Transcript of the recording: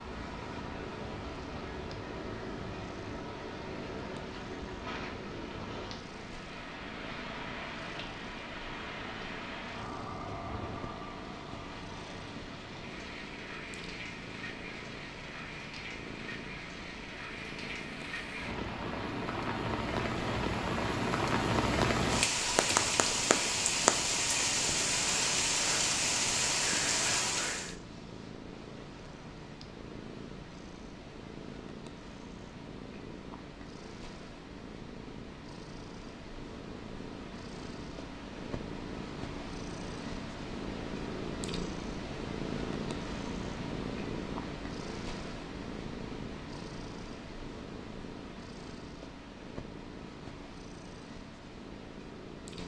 (no speech)